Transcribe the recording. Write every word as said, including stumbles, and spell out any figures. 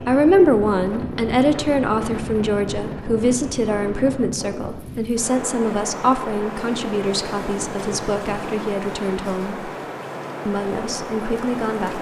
I remember one, an editor and author from Georgia, who visited our improvement circle and who sent some of us offering contributors copies of his book after he had returned home among us and quickly gone back